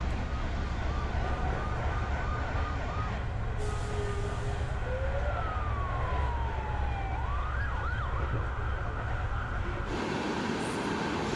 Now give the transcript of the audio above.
(no speech)